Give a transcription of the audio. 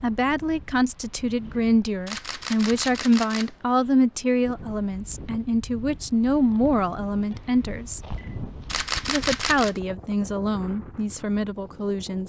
A badly constituted grandeur in which are combined all the material elements and into which no moral element enters. The fatality of things alone, these formidable collusions,